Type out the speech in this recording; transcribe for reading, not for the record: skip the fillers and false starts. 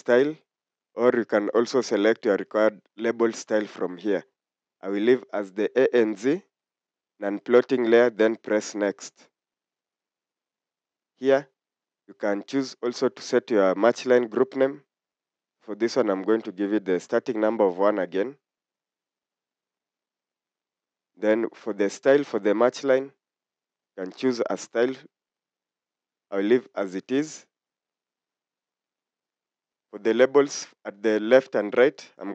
style, or you can also select your required label style from here. I will leave as the ANZ non-plotting layer, then press next. Here you can choose also to set your match line group name. For this one, I'm going to give it the starting number of 1 again. Then for the style for the match line, you can choose a style. I'll leave as it is. For the labels at the left and right, I'm